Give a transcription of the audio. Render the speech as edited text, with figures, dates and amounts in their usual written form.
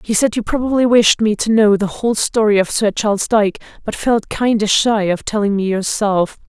He said you probably wished me to know the whole story of Sir Charles Dyke, but felt kinda shy of telling me yourself.